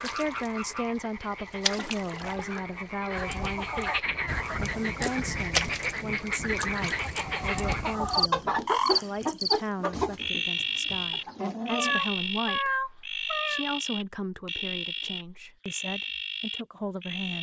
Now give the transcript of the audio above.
The fairground stands on top of a low hill rising out of the valley of Wine Creek, and from the grandstand one can see at night, over a cornfield, the lights of the town reflected against the sky. As for Helen White, she also had come to a period of change, he said, and took hold of her hand.